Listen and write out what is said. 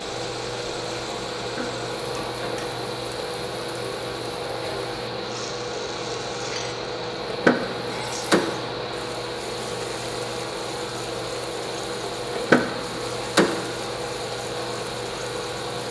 (no speech)